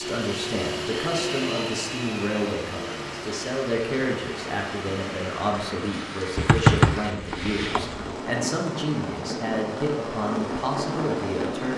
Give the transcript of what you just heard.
Understand the custom of the steam railway companies to sell their carriages after they have been obsolete for a sufficient length of years, and some genius had hit upon the possibility of turning